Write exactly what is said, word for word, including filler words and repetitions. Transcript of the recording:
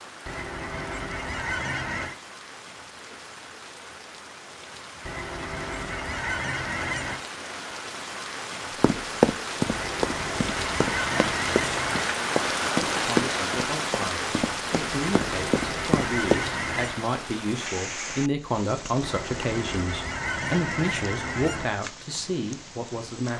Might be useful in their conduct on such occasions, and the commissioners walked out to see what was the matter.